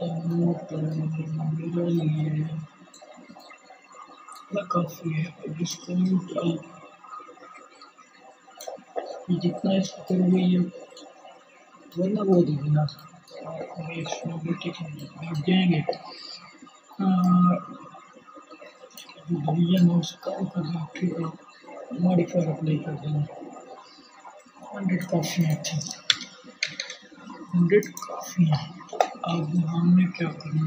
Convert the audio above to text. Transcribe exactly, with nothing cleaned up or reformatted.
अमीरा नहीं है काफ़ी है। डिस्काउंट जितना इसको करोगे ये वरना वो देना आप जाएंगे भैया नोट्स काम कर रहे फिर मॉडिफायर अप्लाई कर देना। हंड्रेड काफ़ी है, अच्छा हंड्रेड काफ़ी है। अब हमने क्या करना